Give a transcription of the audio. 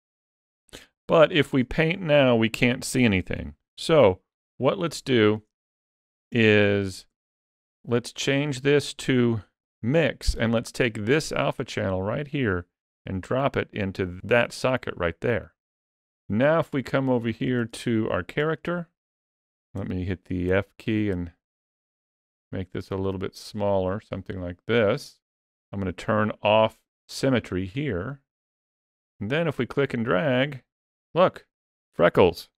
But if we paint now, we can't see anything. So what let's do is let's change this to mix, and let's take this alpha channel right here and drop it into that socket right there. Now if we come over here to our character, let me hit the F key and make this a little bit smaller, something like this. I'm going to turn off symmetry here. And then if we click and drag, look, freckles.